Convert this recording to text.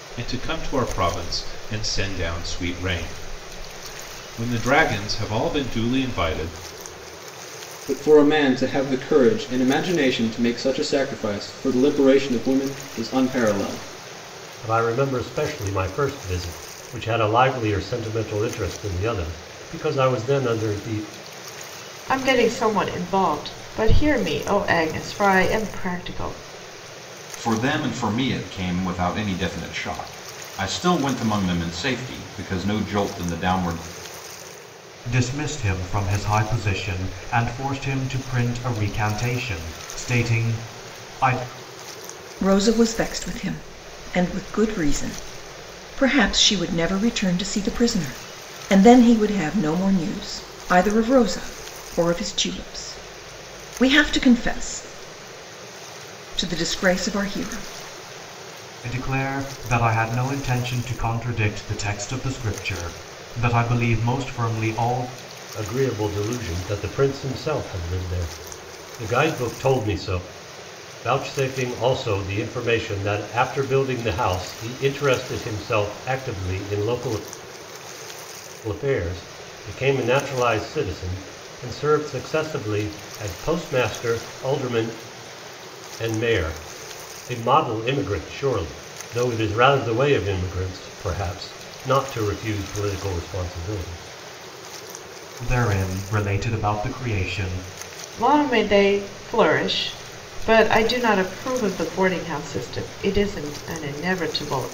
and to come to our province and send down sweet rain. When the dragons have all been duly invited, but for a man to have the courage and imagination to make such a sacrifice for the liberation of women is unparalleled. But I remember especially my first visit, which had a livelier sentimental interest than the other, because I was then under the... I'm getting somewhat involved, but hear me, O Agnes, for I am practical. For them and for me it came without any definite shock. I still went among them in safety, because no jolt in the downward dismissed him from his high position and forced him to print a recantation, stating, Rosa was vexed with him, and with good reason. Perhaps she would never return to see the prisoner, and then he would have no more news, either of Rosa or of his tulips. We have to confess, to the disgrace of our hero. I declare that I had no intention to contradict the text of the scripture, that I believe most firmly all agreeable delusion that the prince himself had lived there. The guidebook told me so, vouchsafing also the information that after building the house, he interested himself actively in local affairs, became a naturalized citizen, and served successively as postmaster, alderman, and mayor. A model immigrant, surely, though it is rather the way of immigrants, perhaps, not to refuse political responsibilities. Therein related about the creation. Long may they flourish, but I do not approve of the boarding house system. It isn't an inevitable